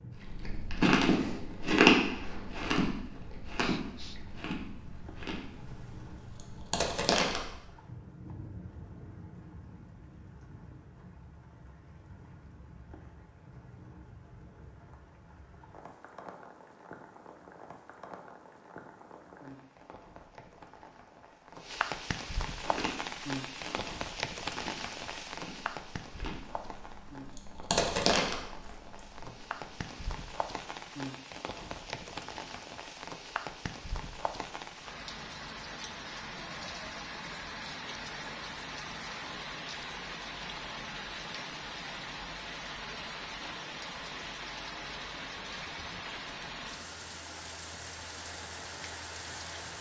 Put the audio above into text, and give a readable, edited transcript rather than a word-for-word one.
(no speech)